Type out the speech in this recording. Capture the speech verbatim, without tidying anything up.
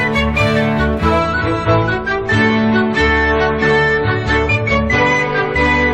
(no speech)